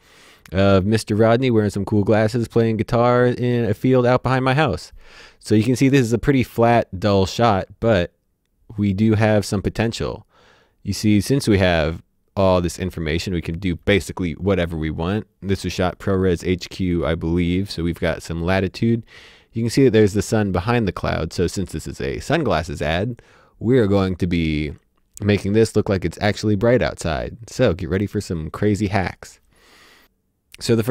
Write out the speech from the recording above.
Mr. Rodney wearing some cool glasses playing guitar in a field out behind my house. So you can see this is a pretty flat, dull shot, but we do have some potential. You see, since we have all this information, we can do basically whatever we want. This was shot ProRes HQ, I believe, so we've got some latitude. You can see that there's the sun behind the cloud, so since this is a sunglasses ad, we're going to be making this look like it's actually bright outside. So get ready for some crazy hacks. So the